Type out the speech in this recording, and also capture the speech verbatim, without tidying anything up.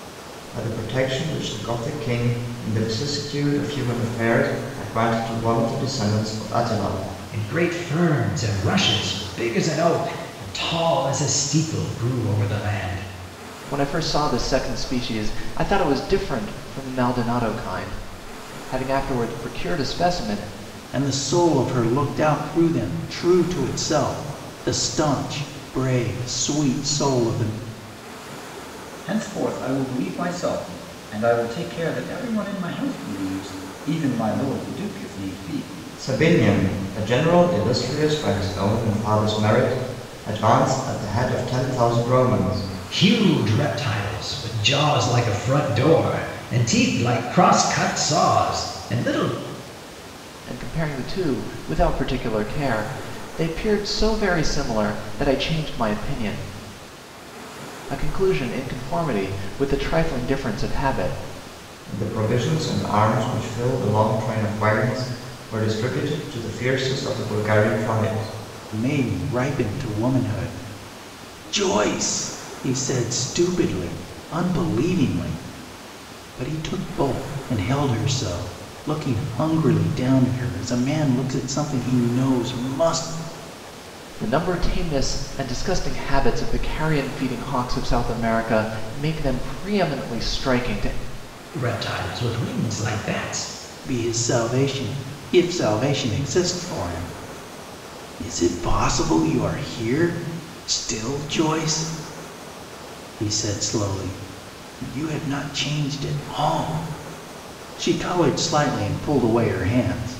by the protection which the Gothic king in the vicissitude of human affairs had granted to one of the descendants of Attila. And great ferns and rushes, big as an oak, and tall as a steeple, grew over the land. When I first saw this second species, I thought it was different from the Maldonado kind. Having afterwards procured a specimen, and the soul of her looked out through them, true to itself, the staunch, brave, sweet soul of them. Henceforth I will believe myself, and I will take care that everyone in my house believes, even my lord the duke if need be. Sabinian, a general illustrious by his own and father's merit, advanced at the head of ten thousand Romans. Huge reptiles, with jaws like a front door, and teeth like cross-cut saws, and little... And comparing the two, without particular care, they appeared so very similar that I changed my opinion. A conclusion in conformity with the trifling difference of habit. The provisions and arms which filled the long train of wagons were distributed to the fiercest of the Bulgarian tribes. Maine ripened to womanhood. Joyce! He said stupidly, unbelievingly. But he took both and held her so, looking hungrily down at her as a man looks at something he knows must. The number, tameness, and disgusting habits of the carrion-feeding hawks of South America make them preeminently striking to reptiles with wings like bats. Be his salvation, if salvation exists for him. Is it possible you are here, still, Joyce? He said slowly. You have not changed at all. She colored slightly and pulled away her hands.